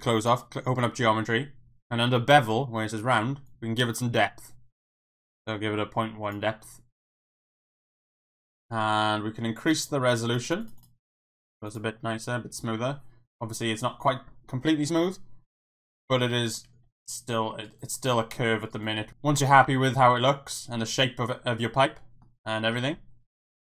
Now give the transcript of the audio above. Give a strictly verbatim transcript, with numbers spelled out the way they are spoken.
close off, open up geometry, and under bevel, where it says round, we can give it some depth. So give it a zero point one depth. And we can increase the resolution. So it's a bit nicer, a bit smoother. Obviously, it's not quite completely smooth, but it is still it's still a curve at the minute. Once you're happy with how it looks and the shape of, it, of your pipe and everything,